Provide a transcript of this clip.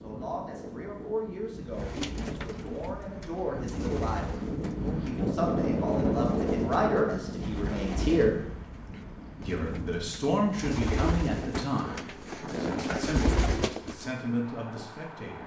So long as 3 or 4 years ago, Beast would warn and adore his little rival, whom he will someday fall in love with in right earnest if he remains here. Given that a storm should be coming at the time, presents the sentiment of the spectator.